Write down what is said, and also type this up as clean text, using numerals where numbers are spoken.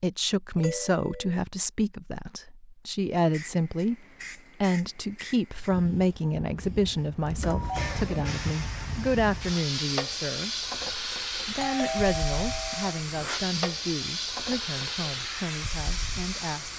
It shook me so to have to speak of that," she added simply, and to keep from making an exhibition of myself, took it out of me. "Good afternoon to you, sir." Then Reginald, having thus done his duty, returned home, Tony's house, and asked